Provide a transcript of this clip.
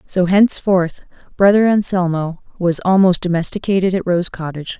So henceforth, Brother Anselmo was almost domesticated at Rose Cottage.